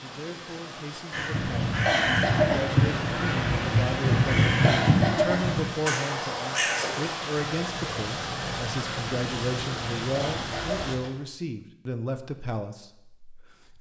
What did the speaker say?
therefore hasten to the point in which we agree rather than determine beforehand to act with or against the court, as his congratulations were well or ill received, and left the palace.